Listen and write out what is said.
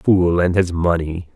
fool and his money.